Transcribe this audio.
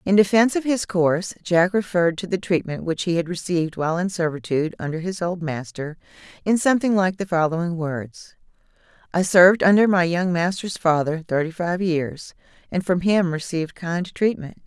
In defense of his course, Jack referred to the treatment which he had received while in servitude under his old master in something like the following words: "I served under my young master's father 35 years, and from him received kind treatment.